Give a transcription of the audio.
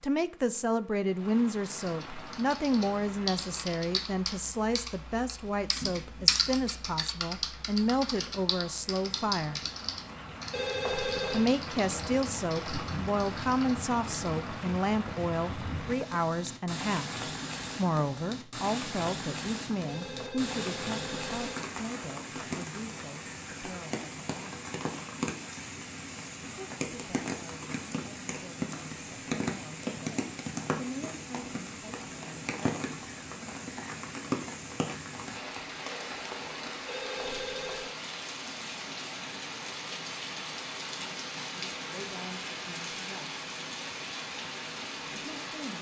To make the celebrated Windsor soap, nothing more is necessary than to slice the best white soap as thin as possible and melt it over a slow fire. To make Castile soap, boil common soft soap in lamp oil 3 hours and a half. Moreover, all felt that each man who should attempt to cut a snowball will do so at the peril of his life. Just as the best hardware helps children when they set their morals straight, the male person helps them with others. Lay down for him to rest.